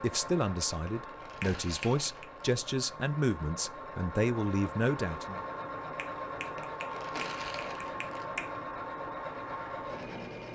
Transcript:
If still undecided, note his voice, gestures and movements, and they will leave no doubt.